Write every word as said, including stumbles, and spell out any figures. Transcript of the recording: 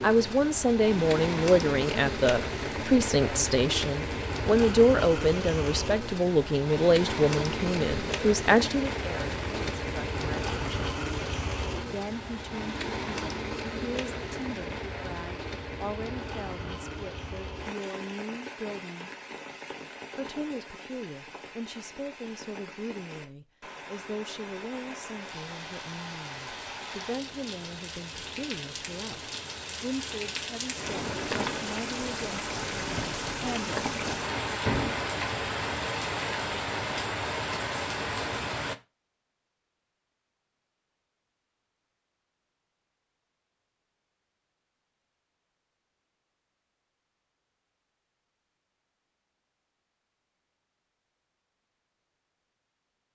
I was one Sunday morning loitering at the precinct station, when the door opened and a respectable-looking middle-aged woman came in, whose agitated air at once attracted my attention. Then he turned to me. "Here is the timber," he cried, "already felled and split for your new building." Her tone was peculiar, and she spoke in a sort of brooding way, as though she were weighing something in her own mind. But then her manner had been peculiar throughout. Winfried's heavy step pressed mightily against the panels, and